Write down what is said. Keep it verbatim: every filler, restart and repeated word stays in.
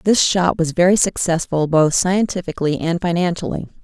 This shot was very successful both scientifically and financially.